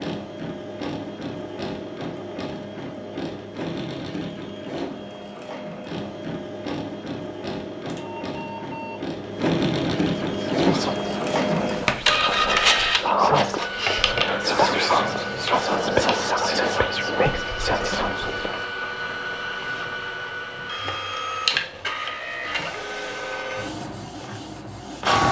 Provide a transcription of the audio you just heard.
(no speech)